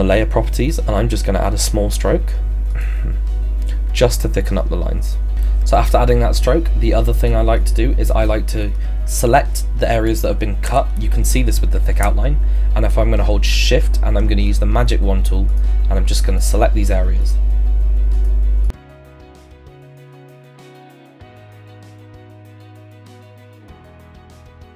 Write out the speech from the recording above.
layer properties, and I'm just going to add a small stroke just to thicken up the lines. So after adding that stroke, the other thing I like to do is I like to select the areas that have been cut. You can see this with the thick outline, and if I'm going to hold shift and I'm going to use the magic wand tool, and I'm just going to select these areas.